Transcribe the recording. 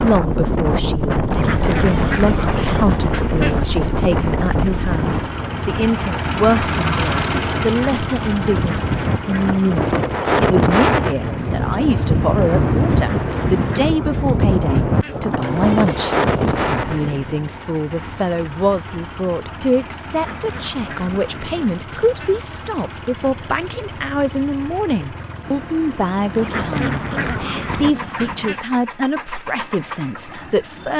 long before she left him, Sophia had lost count of the blows she had taken at his hands, the insults worse than blows, the lesser indignities innumerable. It was near here that I used to borrow a quarter, the day before payday, to buy my lunch. He was a blazing fool, the fellow was, he thought, to accept a cheque on which payment could be stopped before banking hours in the morning. Golden bag of time. These creatures had an oppressive sense that